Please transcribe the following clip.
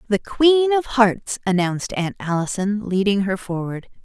"The Queen of Hearts," announced Aunt Allison, leading her forward.